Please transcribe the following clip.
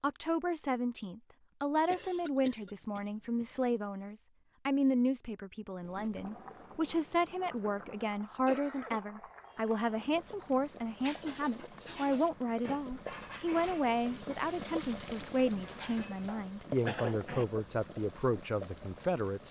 October 17th. A letter for midwinter this morning from the slave owners, the newspaper people in London, which has set him at work again harder than ever. I will have a handsome horse and a handsome habit, or I won't ride at all. He went away without attempting to persuade me to change my mind. From their coverts at the approach of the Confederates,